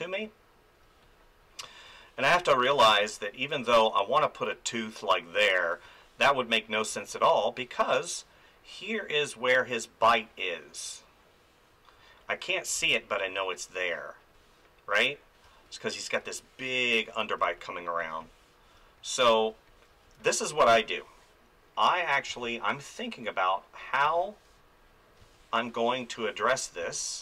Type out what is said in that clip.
to me. And I have to realize that even though I want to put a tooth like there, that would make no sense at all, because here is where his bite is. I can't see it, but I know it's there, right? It's because he's got this big underbite coming around. So this is what I do. I'm thinking about how I'm going to address this